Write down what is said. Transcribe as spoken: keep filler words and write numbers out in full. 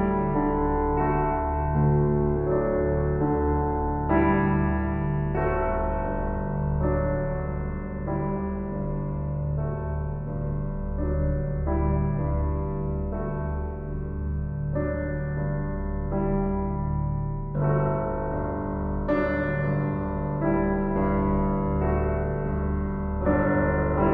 (no speech)